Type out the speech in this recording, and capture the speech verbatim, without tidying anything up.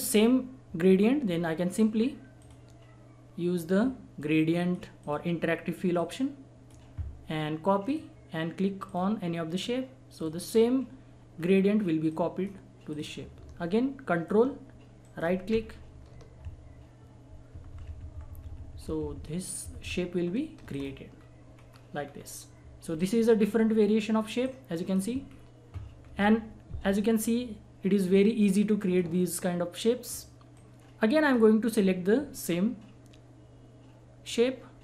same gradient, then I can simply use the gradient or interactive fill option and copy and click on any of the shape. So the same gradient will be copied to the shape. Again, control, right click. So this shape will be created like this. So this is a different variation of shape, as you can see. And as you can see, it is very easy to create these kind of shapes. Again, I'm going to select the same shape